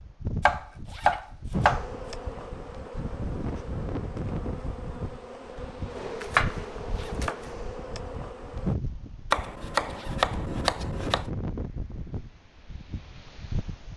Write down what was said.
(no speech)